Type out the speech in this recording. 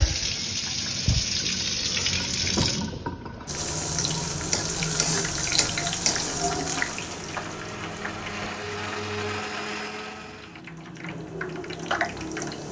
(no speech)